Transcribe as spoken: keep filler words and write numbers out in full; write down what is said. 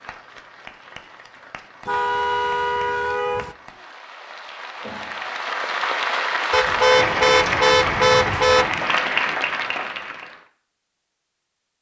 (no speech)